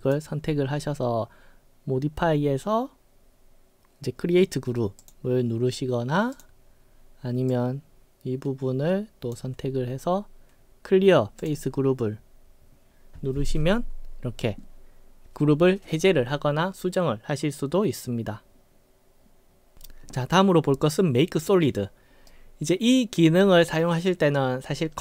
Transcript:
그걸 선택을 하셔서 모디파이에서 이제 크리에이트 그룹을 누르시거나 아니면 이 부분을 또 선택을 해서 클리어 페이스 그룹을 누르시면 이렇게 그룹을 해제를 하거나 수정을 하실 수도 있습니다. 자, 다음으로 볼 것은 Make Solid. 이제 이 기능을 사용하실 때는 사실